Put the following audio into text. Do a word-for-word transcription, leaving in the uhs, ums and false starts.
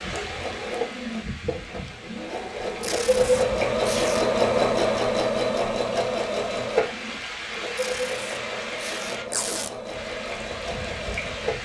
(no speech)